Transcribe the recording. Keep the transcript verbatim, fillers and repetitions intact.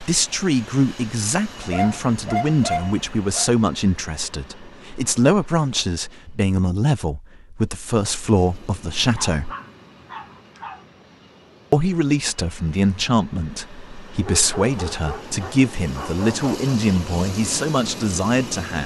This tree grew exactly in front of the window in which we were so much interested, its lower branches being on a level with the first floor of the chateau. Before he released her from the enchantment, he persuaded her to give him the little Indian boy he so much desired to have.